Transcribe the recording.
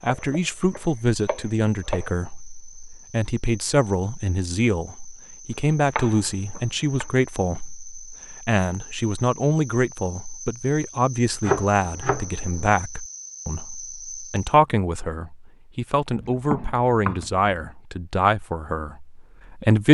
After each fruitful visit to the undertaker, and he paid several in his zeal, he came back to Lucy, and she was grateful. And she was not only grateful, but very obviously glad to get him back. And talking with her, he felt an overpowering desire to die for her, and